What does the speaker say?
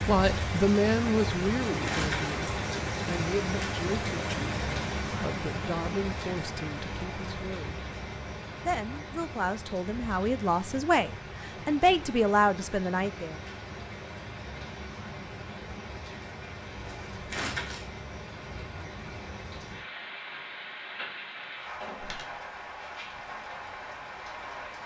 But the man was weary that evening, and would have drinking cheap, but that Dobbin forced him to keep his word. Then Little Klaus told him how he had lost his way, and begged to be allowed to spend the night there.